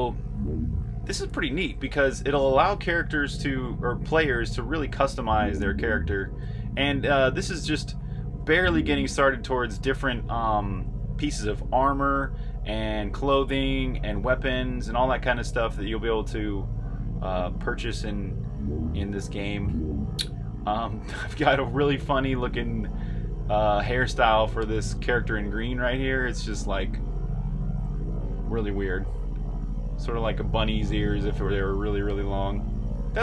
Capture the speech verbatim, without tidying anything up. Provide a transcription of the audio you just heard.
this is pretty neat because it'll allow characters to, or players to really customize their character. And uh, this is just barely getting started towards different um, pieces of armor and clothing and weapons and all that kind of stuff that you'll be able to uh, purchase in in this game. Um, I've got a really funny looking uh, hairstyle for this character in green right here. It's just like really weird, sort of like a bunny's ears if they were really really long.